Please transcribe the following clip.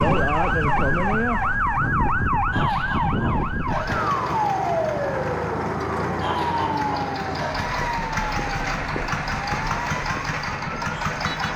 (no speech)